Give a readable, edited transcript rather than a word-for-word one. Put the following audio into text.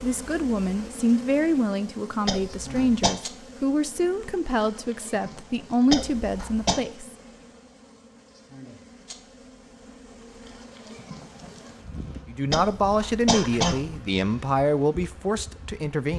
This good woman seemed very willing to accommodate the strangers, who were soon compelled to accept the only 2 beds in the place. If you do not abolish it immediately, the Empire will be forced to intervene.